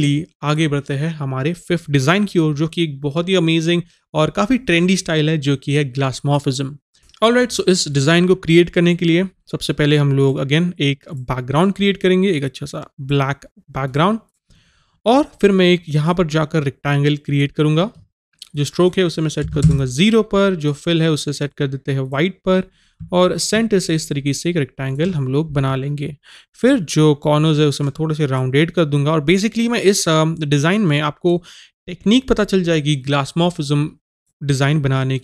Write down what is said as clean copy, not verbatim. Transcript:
आगे बढ़ते हैं हमारे 5th डिज़ाइन की ओर, जो कि एक बहुत ही अमेजिंग और काफ़ी ट्रेंडी स्टाइल है, जो कि है ग्लासमॉर्फिज्म। ऑलराइट, सो इस डिज़ाइन को क्रिएट करने के लिए सबसे पहले हम लोग अगेन एक बैकग्राउंड क्रिएट करेंगे, एक अच्छा सा ब्लैक बैकग्राउंड, और फिर मैं एक यहाँ पर जाकर रेक्टेंगल क्रिएट करूँगा। जो स्ट्रोक है उसे मैं सेट कर दूंगा 0 पर, जो फिल है उसे सेट कर देते हैं वाइट पर, और सेंटर से इस तरीके से एक रेक्टेंगल हम लोग बना लेंगे। फिर जो कॉर्नर्स है उसे मैं थोड़े से राउंडेड कर दूंगा, और बेसिकली मैं इस डिज़ाइन में आपको टेक्निक पता चल जाएगी ग्लासमॉर्फिज्म डिज़ाइन बनाने की,